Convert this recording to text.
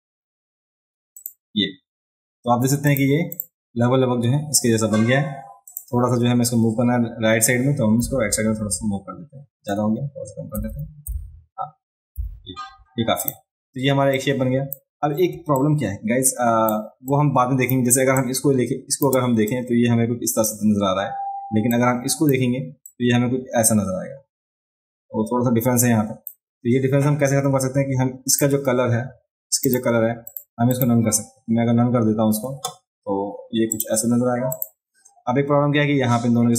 ये। तो आप देख सकते हैं कि ये लगभग जो है इसके जैसा बन गया है। थोड़ा सा जो है मैं इसको मूव करना है राइट साइड में, तो हम इसको राइट साइड में थोड़ा सा मूव कर देते हैं। ज़्यादा हो गया थोड़ा सा कम कर देते हैं। हाँ, ये काफ़ी है। तो ये हमारा एक शेप बन गया। अब एक प्रॉब्लम क्या है गाइस, वो हम बाद में देखेंगे। जैसे अगर हम इसको अगर हम देखें तो ये हमें कुछ इस तरह से नज़र आ रहा है, लेकिन अगर हम इसको देखेंगे तो ये हमें कुछ ऐसा नज़र आएगा। और थोड़ा सा डिफरेंस है यहाँ पे। तो ये डिफरेंस हम कैसे खत्म कर सकते हैं कि हम इसका जो कलर है, हम इसको नन कर सकते हैं। मैं अगर नन कर देता हूँ इसको तो ये कुछ ऐसा नज़र आएगा। अब एक प्रॉब्लम क्या है कि यहाँ पे इन दोनों के